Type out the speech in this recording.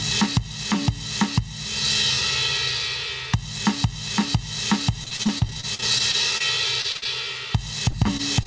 (no speech)